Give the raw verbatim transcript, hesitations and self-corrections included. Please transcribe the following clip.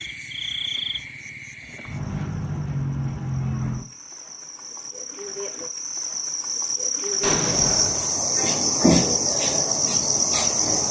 (no speech)